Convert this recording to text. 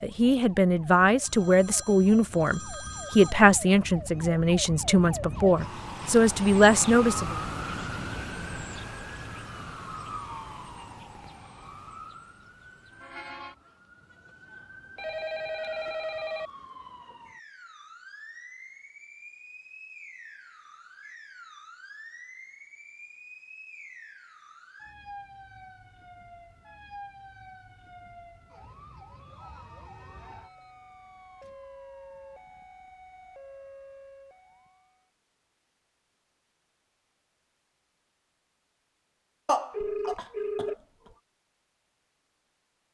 He had been advised to wear the school uniform. He had passed the entrance examinations 2 months before, so as to be less noticeable.